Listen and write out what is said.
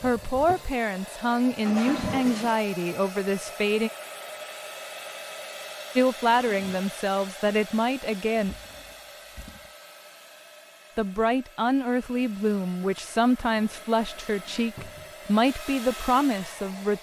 Her poor parents hung in mute anxiety over this fading, still flattering themselves that it might again. The bright, unearthly bloom which sometimes flushed her cheek might be the promise of return.